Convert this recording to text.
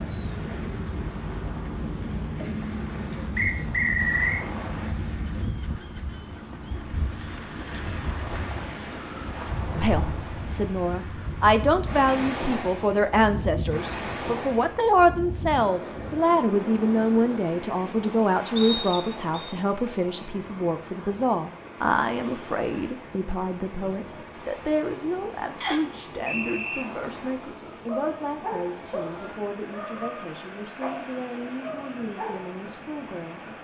Well, said Nora, I don't value people for their ancestors, but for what they are themselves. The latter was even known one day to offer to go out to Ruth Roberts' house to help her finish a piece of work for the bazaar. I am afraid, replied the poet, that there is no absolute standard for verse makers. In those last days, too, before the Easter vacation, there seemed to be an unusual unity among the schoolgirls.